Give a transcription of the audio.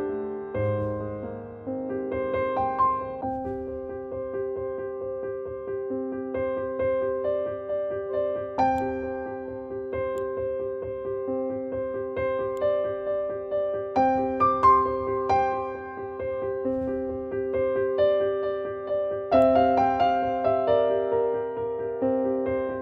(no speech)